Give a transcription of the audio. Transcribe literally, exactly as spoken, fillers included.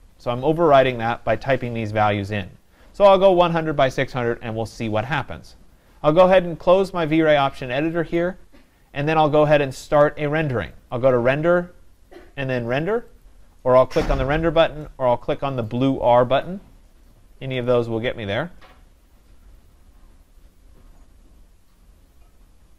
So I'm overriding that by typing these values in. So I'll go one hundred by six hundred and we'll see what happens. I'll go ahead and close my V-Ray option editor here, and then I'll go ahead and start a rendering. I'll go to render and then render, or I'll click on the render button, or I'll click on the blue R button. Any of those will get me there.